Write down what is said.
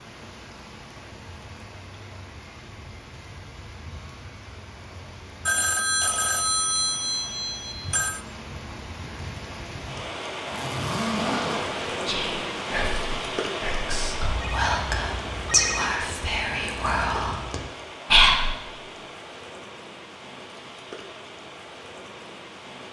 (no speech)